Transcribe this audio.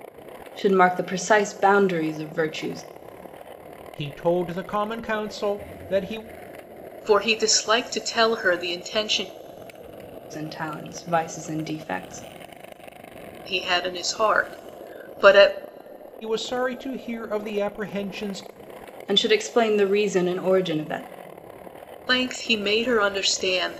should mark the precise boundaries of virtues. He told the Common Council that for he disliked to tell her the intention and talents, vices and defects he had in his heart, but he was sorry to hear of the apprehensions, and should explain the reason and origin of that. At length he made her understand